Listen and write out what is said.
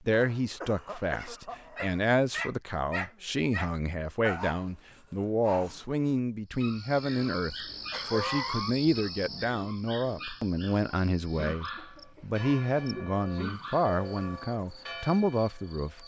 There he stuck fast, and as for the cow, she hung halfway down the wall, swinging between heaven and earth, for she could neither get down nor up. The gentleman went on his way, but he hadn't gone far when the cow tumbled off the roof